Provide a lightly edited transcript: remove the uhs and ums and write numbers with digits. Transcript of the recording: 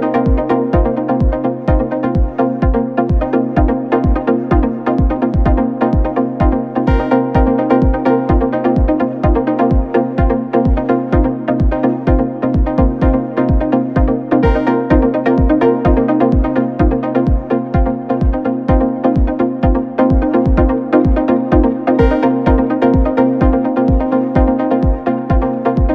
(no speech)